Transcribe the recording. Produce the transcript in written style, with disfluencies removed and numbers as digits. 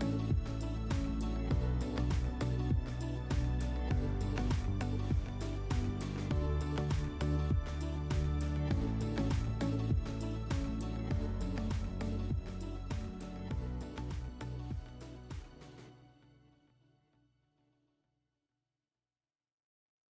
(no speech)